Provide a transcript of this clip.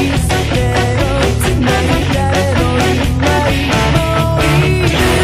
(no speech)